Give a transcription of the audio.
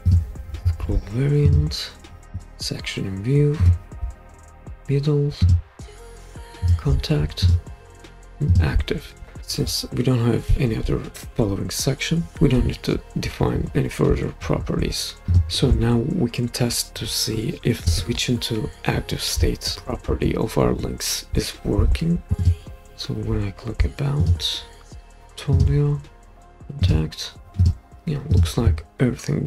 Scroll variant, section in view, middle, contact, and active. Since we don't have any other following section, we don't need to define any further properties. So now we can test to see if switching to active state property of our links is working. So when I click about, portfolio, contact, yeah, looks like everything